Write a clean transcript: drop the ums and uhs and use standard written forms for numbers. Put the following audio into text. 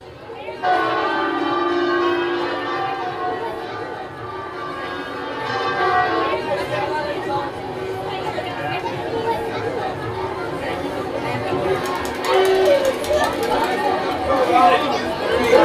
(no speech)